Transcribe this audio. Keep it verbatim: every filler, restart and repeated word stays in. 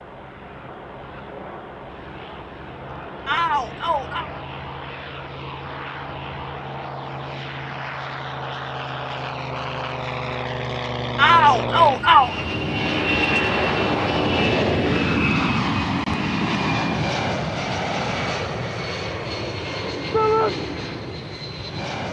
Ow! Ow! Ow! Ow! Ow! Ow!